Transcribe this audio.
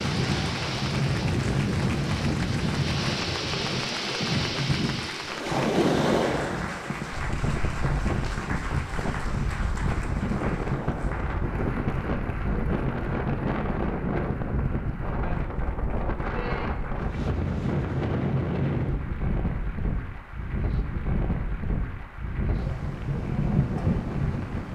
(no speech)